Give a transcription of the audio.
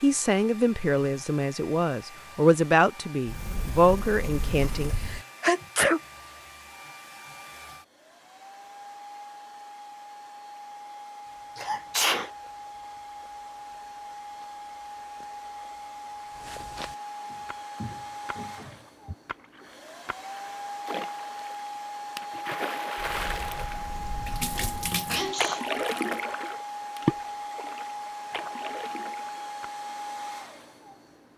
He sang of imperialism as it was, or was about to be, vulgar and canting.